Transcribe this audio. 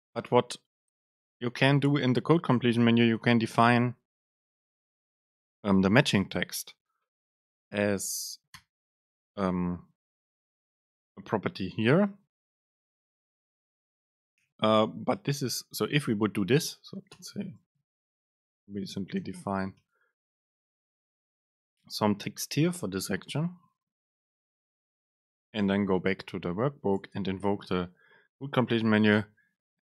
But what you can do in the code completion menu, you can define the matching text as a property here. But this is, so if we would do this, so let's say we simply define some text here for this action, and then go back to the workbook and invoke the code completion menu